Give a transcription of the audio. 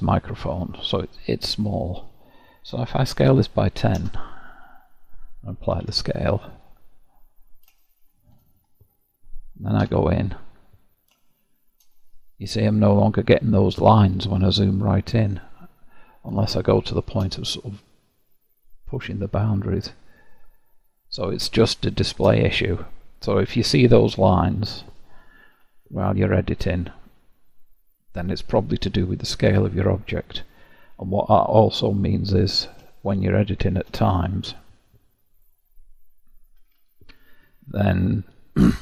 microphone, so it's small. So if I scale this by 10 and apply the scale, then I go in, you see I'm no longer getting those lines when I zoom right in, unless I go to the point of sort of pushing the boundaries. So it's just a display issue. So if you see those lines while you're editing, then it's probably to do with the scale of your object. And what that also means is, when you're editing at times, then